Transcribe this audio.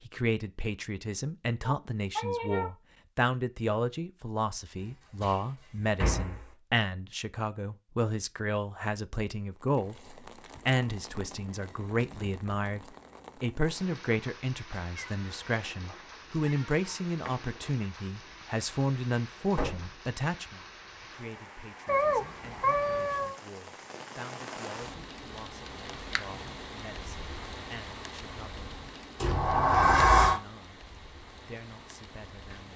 He created patriotism and taught the nation's war, founded theology, philosophy, law, medicine, and Chicago. Well, his grill has a plating of gold, and his twistings are greatly admired. A person of greater enterprise than discretion, who in embracing an opportunity has formed an unfortunate attachment, created patriotism and taught the nation's war, founded theology, philosophy, law, medicine, and Chicago. Dare not see better than